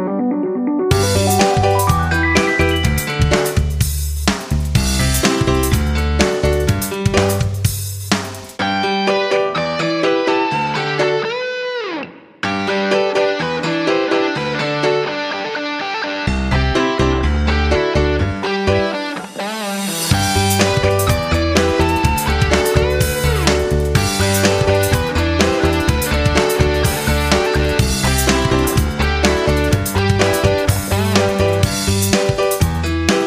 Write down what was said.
(no speech)